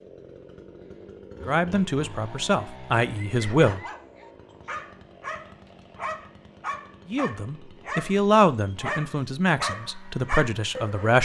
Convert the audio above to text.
Ascribe them to his proper self, i.e. his will. Yield them if he allowed them to influence his maxims to the prejudice of the rational.